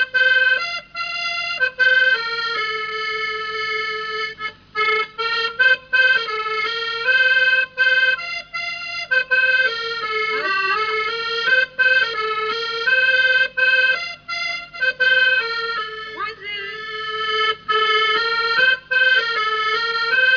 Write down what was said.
(no speech)